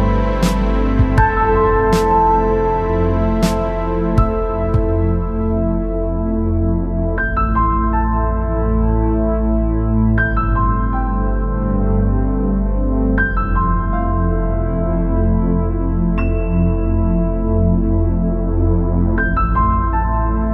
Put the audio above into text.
(no speech)